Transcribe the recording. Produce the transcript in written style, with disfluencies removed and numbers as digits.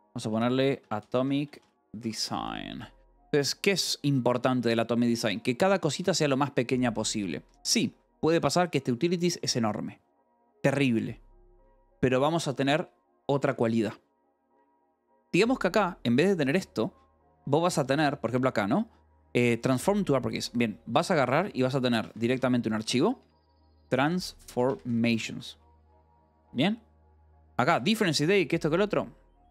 Vamos a ponerle Atomic Design. Entonces, ¿qué es importante del Atomic Design? Que cada cosita sea lo más pequeña posible. Sí, puede pasar que este Utilities es enorme. Terrible. Pero vamos a tener otra cualidad. Digamos que acá, en vez de tener esto, vos vas a tener, por ejemplo acá, ¿no? Transform to Uppercase. Bien, vas a agarrar y vas a tener directamente un archivo. Transformations. Bien. Acá, Difference Day, que esto que el otro.